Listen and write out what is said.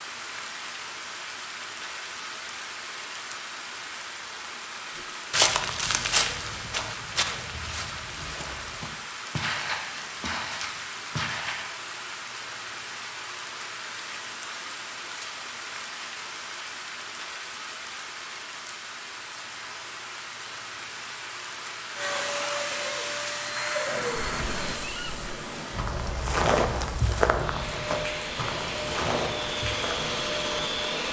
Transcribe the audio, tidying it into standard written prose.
(no speech)